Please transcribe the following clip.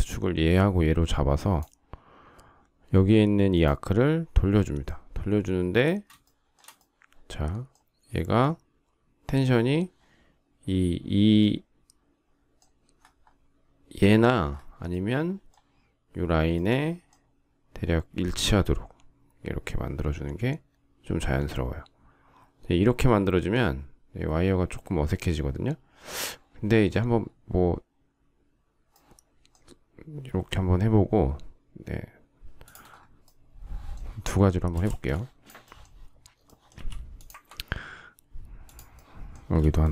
X축을 얘하고 얘로 잡아서 여기에 있는 이 아크를 돌려줍니다. 돌려주는데 자, 얘가 텐션이 얘나 아니면 이 라인에 대략 일치하도록 이렇게 만들어주는 게 좀 자연스러워요. 이렇게 만들어주면 와이어가 조금 어색해지거든요. 근데 이제 한번 뭐 이렇게 한번 해보고 두 가지로 한번 해볼게요. 여기도